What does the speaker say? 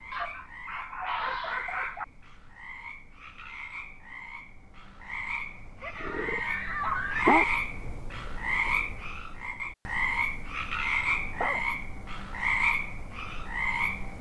(no speech)